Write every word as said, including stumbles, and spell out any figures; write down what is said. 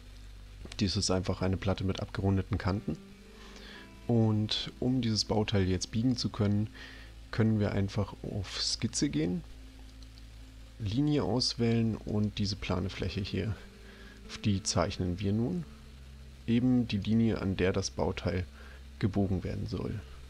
Dies ist einfach eine Platte mit abgerundeten Kanten. Und um dieses Bauteil jetzt biegen zu können, können wir einfach auf Skizze gehen, Linie auswählen und diese plane Fläche hier, auf die zeichnen wir nun. Eben die Linie, an der das Bauteil gebogen werden soll.